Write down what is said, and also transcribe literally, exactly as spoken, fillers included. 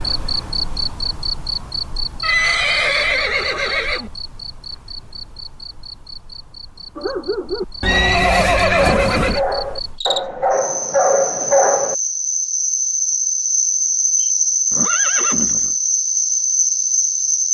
(no speech)